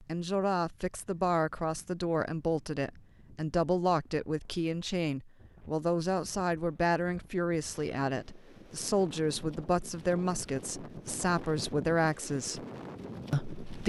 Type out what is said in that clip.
Enjolras fixed the bar across the door and bolted it, and double-locked it with key and chain, while those outside were battering furiously at it, the soldiers with the butts of their muskets, the sappers with their axes.